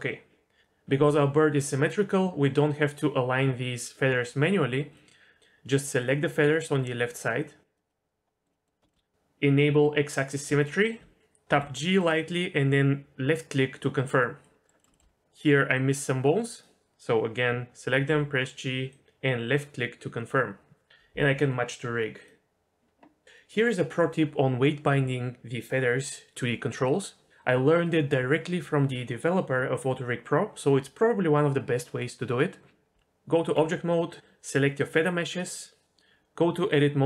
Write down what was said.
Okay, because our bird is symmetrical, we don't have to align these feathers manually. Just select the feathers on the left side, enable X-axis symmetry, tap G lightly and then left click to confirm. Here I missed some bones, so again select them, press G and left click to confirm, and I can match the rig. Here is a pro tip on weight binding the feathers to the controls. I learned it directly from the developer of AutoRig Pro, so it's probably one of the best ways to do it. Go to object mode, select your feather meshes, go to edit mode,